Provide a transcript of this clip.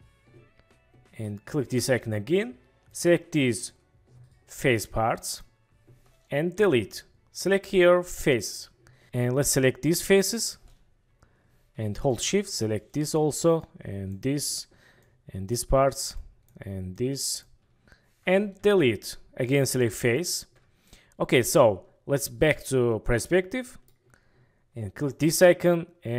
and click this icon again. Select these face parts and delete. Select here face, and let's select these faces and hold shift, select this also, and these parts, and this, and delete. Again select face. Okay, so let's back to perspective and click this icon and